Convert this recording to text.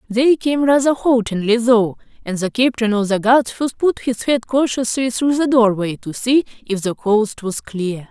They came rather haltingly, though, and the captain of the guards first put his head cautiously through the doorway to see if the coast was clear.